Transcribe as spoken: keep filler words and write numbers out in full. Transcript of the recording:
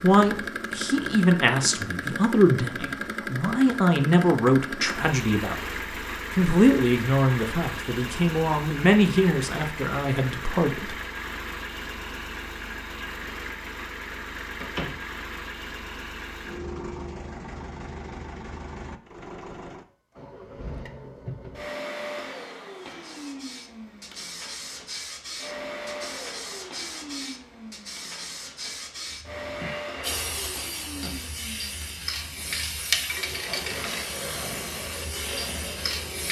Why, he even asked me the other day why I never wrote tragedy about it, completely ignoring the fact that it came along many years after I had departed.